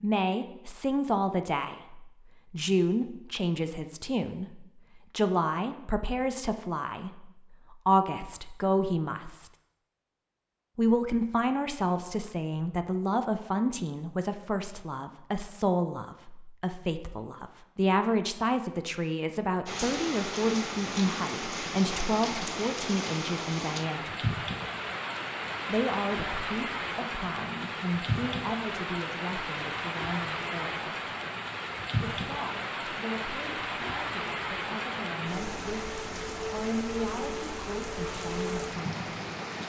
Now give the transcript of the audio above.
May sings all the day. June changes his tune. July prepares to fly. August go he must. We will confine ourselves to saying that the love of Fantine was a first love, a soul love, a faithful love. The average size of the tree is about 30 or 40 feet in height and 12 to 14 inches in diameter. They are the proof of time and seem ever to be addressing the surrounding world. The stars, though appearing small to us because of their immense distance, are in reality great and shining suns.